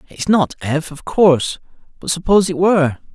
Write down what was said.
It's not, Ev, of course. But suppose it were.